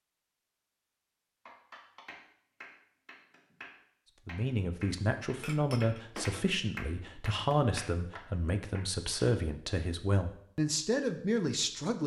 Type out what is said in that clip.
The meaning of these natural phenomena sufficiently to harness them and make them subservient to his will. Instead of merely struggling